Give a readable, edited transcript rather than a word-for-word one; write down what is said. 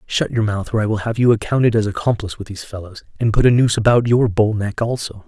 Shut your mouth, or I will have you accounted as accomplice with these fellows, and put a noose about your bull neck also."